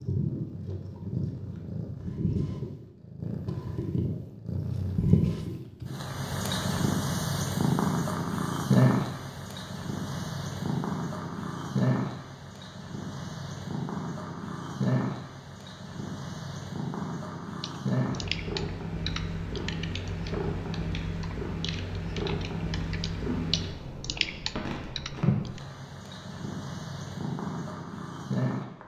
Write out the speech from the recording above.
(no speech)